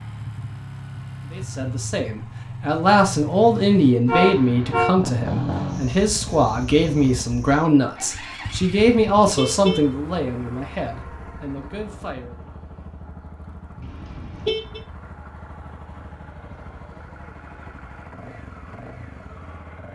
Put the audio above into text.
They said the same. At last an old Indian bade me to come to him, and his squaw gave me some ground nuts. She gave me also something to lay under my head, and the good fighter.